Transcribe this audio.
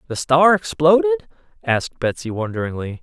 The star exploded? Asked Betsy wonderingly.